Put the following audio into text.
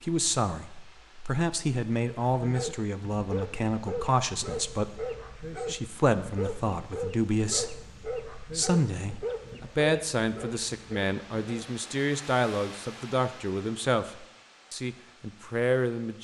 He was sorry. Perhaps he had made all the mystery of love a mechanical cautiousness, but she fled from the thought with a dubious, "Someday." A bad sign for the sick man are these mysterious dialogues of the doctor with himself. See, in Prayer of the